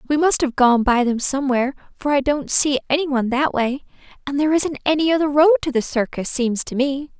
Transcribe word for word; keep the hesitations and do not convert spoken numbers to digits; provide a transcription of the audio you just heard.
We must have gone by them somewhere, for I don't see anyone that way, and there isn't any other road to the circus, seems to me.